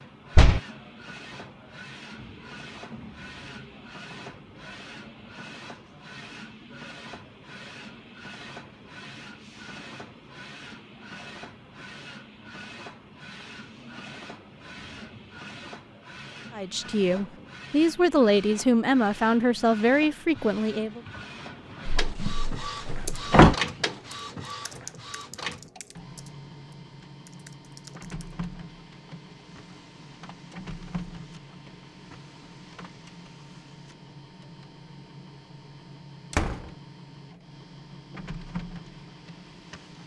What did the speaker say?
To you. These were the ladies whom Emma found herself very frequently able